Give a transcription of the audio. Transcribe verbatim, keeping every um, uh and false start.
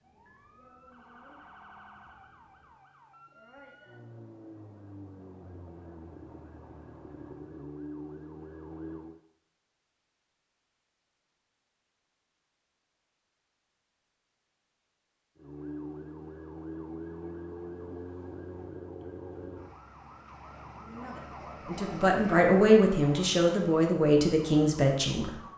And took Button-Bright away with him to show the boy the way to the king's bedchamber.